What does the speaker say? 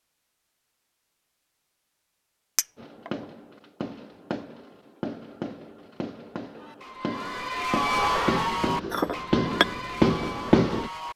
(no speech)